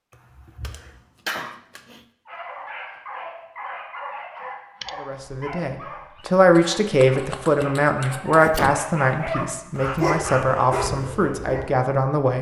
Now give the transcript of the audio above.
The rest of the day, till I reached a cave at the foot of a mountain, where I passed the night in peace, making my supper off some fruits I had gathered on the way.